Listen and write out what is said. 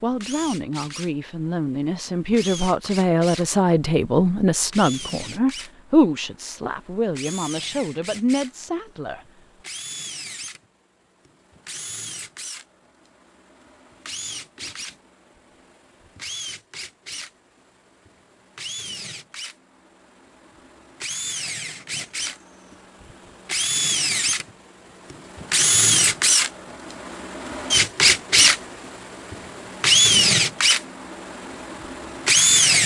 While drowning our grief and loneliness in pewter pots of ale at a side table in a snug corner, who should slap William on the shoulder but Ned Sadler?